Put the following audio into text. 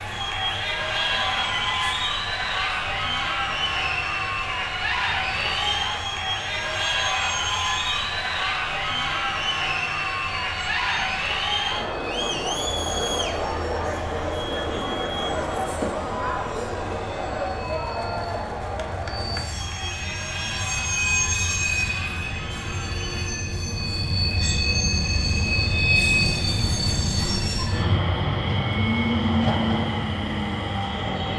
(no speech)